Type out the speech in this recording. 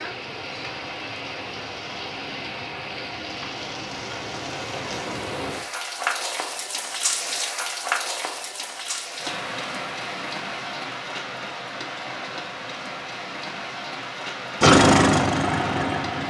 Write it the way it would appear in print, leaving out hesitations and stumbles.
(no speech)